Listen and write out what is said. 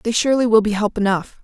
They surely will be help enough.